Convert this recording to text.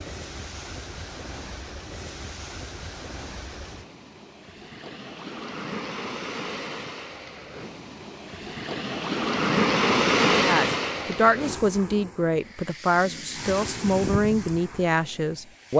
The darkness was indeed great, but the fires were still smoldering beneath the ashes.